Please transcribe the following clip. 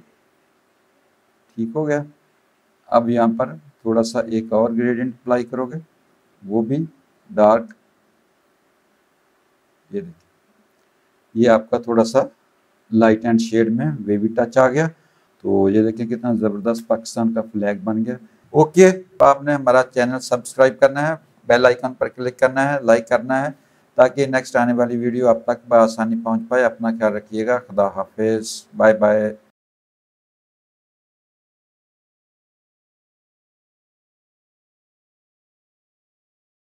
ठीक हो गया। अब यहाँ पर थोड़ा सा एक और ग्रेडियंट अप्लाई करोगे, वो भी डार्क, ये देखिए ये आपका थोड़ा सा लाइट एंड शेड में वेवी टच आ गया। तो ये देखिए कितना ज़बरदस्त पाकिस्तान का फ्लैग बन गया। ओके, आपने हमारा चैनल सब्सक्राइब करना है, बेल आइकन पर क्लिक करना है, लाइक करना है, ताकि नेक्स्ट आने वाली वीडियो आप तक बआसानी पहुंच पाए। अपना ख्याल रखिएगा। खुदा हाफिज़, बाय बाय।